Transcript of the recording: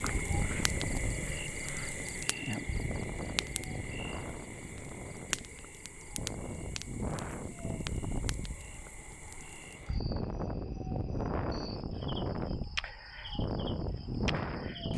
(no speech)